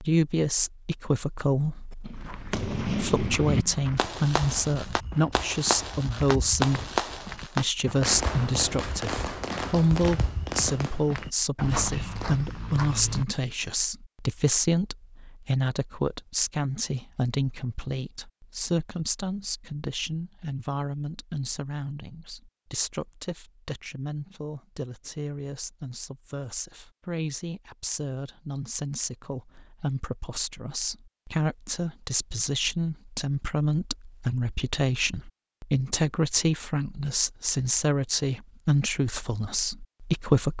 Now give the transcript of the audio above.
dubious, equivocal, fluctuating and uncertain, noxious, unwholesome, mischievous and destructive, humble, simple, submissive and unostentatious, deficient, inadequate, scanty and incomplete, circumstance, condition, environment and surroundings, destructive, detrimental, deleterious and subversive, crazy, absurd, nonsensical and preposterous, character, disposition, temperament and reputation, integrity, frankness, sincerity and truthfulness, equivocal,